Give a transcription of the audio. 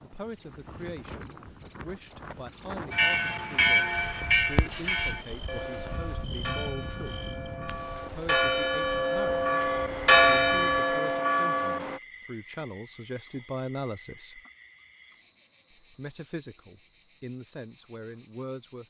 poet of the creation, wished by highly artificial words to inculcate what he supposed to be moral truth. Opposed with the ancient narrative, he inferred the poetic sentiment through channels suggested by analysis. Metaphysical, in the sense wherein Wordsworth